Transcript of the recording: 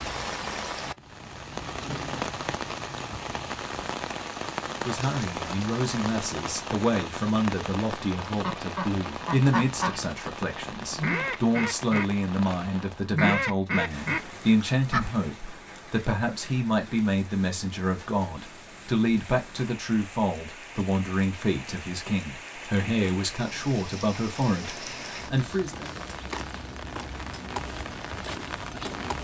was hurrying in rosy masses away from under the lofty vault of blue. In the midst of such reflections dawned slowly in the mind of the devout old man the enchanting hope that perhaps he might be made the messenger of God to lead back to the true fold the wandering feet of his king. Her hair was cut short above her forehead and frizzed